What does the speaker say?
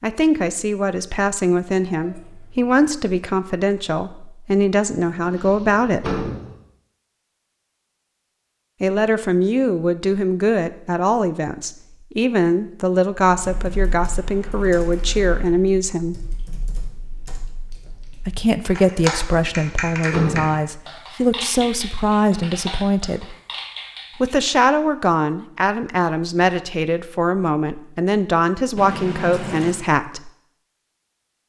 I think I see what is passing within him. He wants to be confidential, and he doesn't know how to go about it. A letter from you would do him good at all events. Even the little gossip of your gossiping career would cheer and amuse him. I can't forget the expression in Paul Logan's eyes. He looked so surprised and disappointed. With the shadower gone, Adam Adams meditated for a moment and then donned his walking coat and his hat.